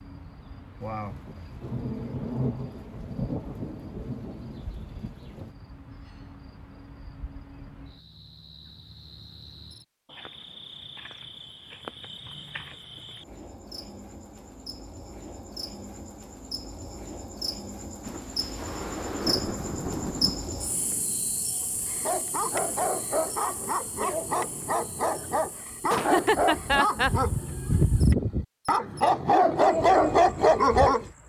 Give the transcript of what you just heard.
Wow.